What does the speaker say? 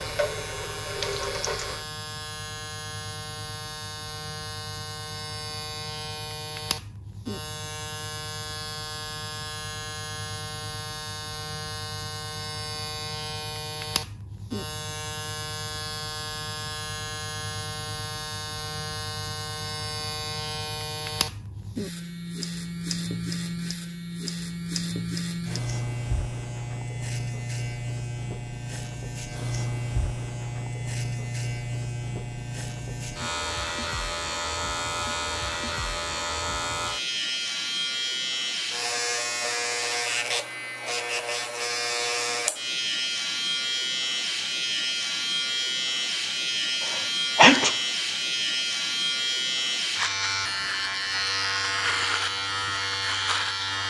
(no speech)